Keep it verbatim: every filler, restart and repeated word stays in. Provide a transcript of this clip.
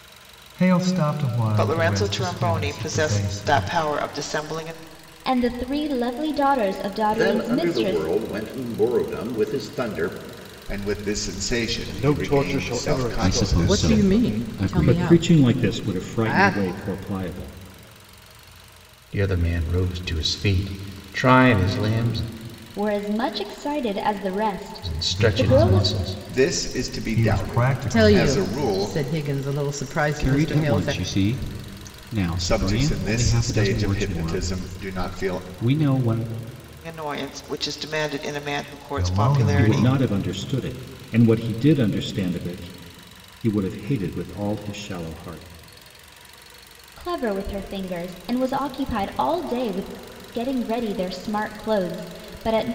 Hale stopped a while. But Lorenzo Tornabuoni possessed that power of dissembling and... And the three lovely daughters of Dodrian's mistress... Then Underworld went Umborodom with his thunder, and with this sensation, no torture shall ever... I suppose What so. do you mean? Tell but me preaching like this would have frightened ah. away poor Pliable. The other man rose to his feet, trying his limbs... were as much excited as the rest. And stretching his muscles. This is to be he doubted. Tell you, as a rule, said Higgins, a little surprised. Carried him once, you see. Now, subjects in this stage of hypnotism more. do not feel. We know one annoyance which is demanded in a man who courts popularity. He would not have understood it, and what he did understand of it, he would have hated with all his shallow heart. Clever with her fingers, and was occupied all day with getting ready their smart clothes, but at